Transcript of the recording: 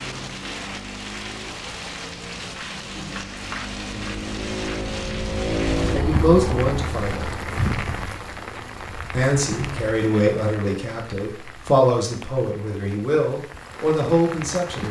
And he goes on to find out. Nancy, carried away utterly captive, follows the poet whither he will, or the whole conception